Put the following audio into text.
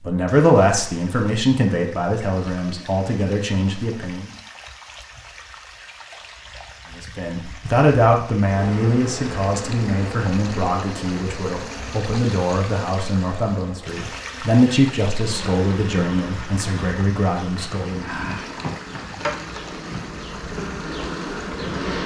But nevertheless, the information conveyed by the telegrams altogether changed the opinion. Without a doubt, the man Aelius had caused to be made for him in Prague the key which would open the door of the house in Northumberland Street. Then the Chief Justice scolded the juryman, and Sir Gregory Grogram scolded the king.